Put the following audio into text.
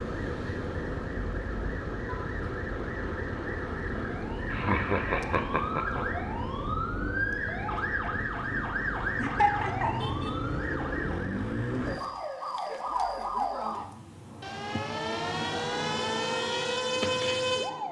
(no speech)